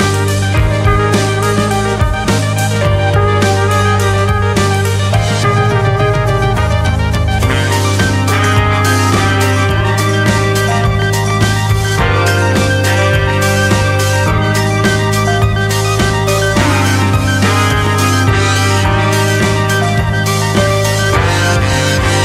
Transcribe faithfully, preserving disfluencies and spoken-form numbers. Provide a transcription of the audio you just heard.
(no speech)